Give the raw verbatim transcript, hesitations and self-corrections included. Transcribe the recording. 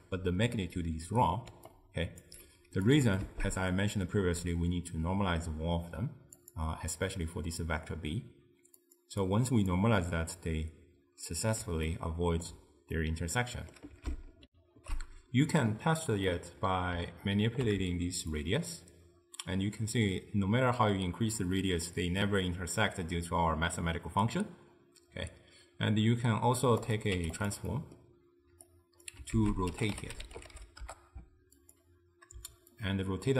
but the magnitude is wrong. Okay, the reason, as I mentioned previously, we need to normalize one of them, uh, especially for this vector b. So once we normalize that, they successfully avoid their intersection. You can test it by manipulating this radius, and you can see no matter how you increase the radius, they never intersect due to our mathematical function. Okay, and you can also take a transform to rotate it, and rotate